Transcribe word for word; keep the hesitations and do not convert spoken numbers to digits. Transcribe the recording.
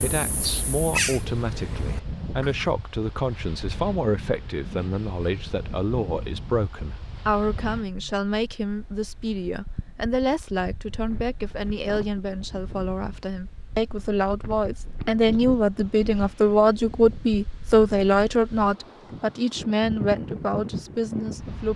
It acts more automatically, and a shock to the conscience is far more effective than the knowledge that a law is broken. Our coming shall make him the speedier, and the less like to turn back if any alien band shall follow after him. Spake with a loud voice, and they knew what the bidding of the war duke would be, so they loitered not, but each man went about his business of looking